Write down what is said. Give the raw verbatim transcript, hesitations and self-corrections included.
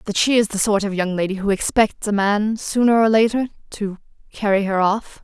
that she is the sort of young lady who expects a man, sooner or later, to carry her off.